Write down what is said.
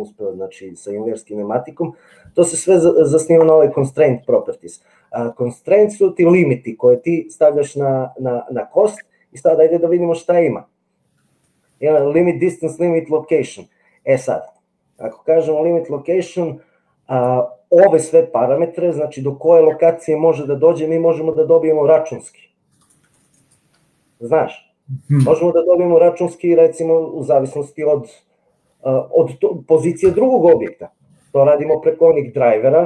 uspeo, znači sa jungerskim nematikom, to se sve zasniva na ovaj constraint properties. Constraint su ti limiti koje ti stavljaš na cost i sad ajde da vidimo šta ima. Limit distance, limit location. Sad, ako kažemo limit location, ove sve parametre, znači do koje lokacije može da dođe, mi možemo da dobijemo računski. Znaš, možemo da dobijemo računski, recimo, u zavisnosti od pozicije drugog objekta. To radimo preko onih drivera,